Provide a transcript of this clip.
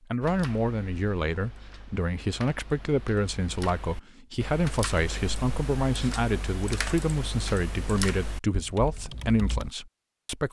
And rather more than a year later, during his unexpected appearance in Sulaco, he had emphasized his uncompromising attitude with the freedom of sincerity permitted to his wealth and influence.